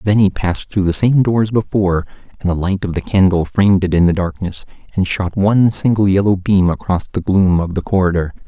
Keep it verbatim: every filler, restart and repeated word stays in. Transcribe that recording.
Then he passed through the same door as before, and the light of the candle framed it in the darkness, and shot one single yellow beam across the gloom of the corridor.